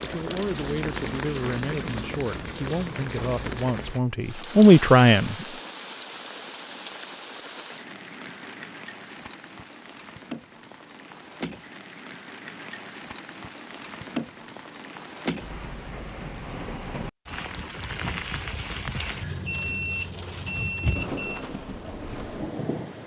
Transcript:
So or the waiter could deliver an anything short. He won't think it off at once, won't he? Only trying.